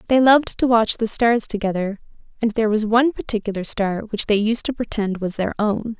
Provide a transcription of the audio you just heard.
They loved to watch the stars together, and there was one particular star which they used to pretend was their own.